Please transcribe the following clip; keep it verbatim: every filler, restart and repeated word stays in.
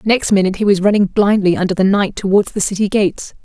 Next minute he was running blindly under the night towards the city gates.